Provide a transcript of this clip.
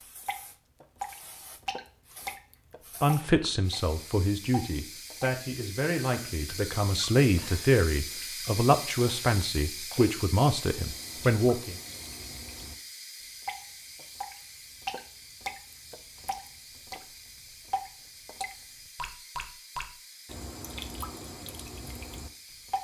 unfits himself for his duty, that he is very likely to become a slave to theory, a voluptuous fancy which would master him when walking.